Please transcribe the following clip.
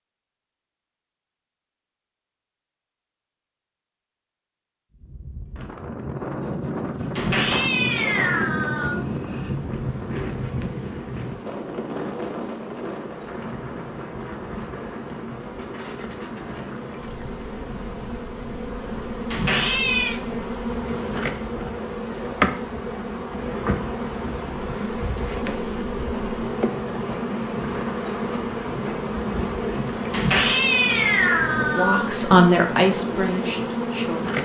On their ice-burnished shores.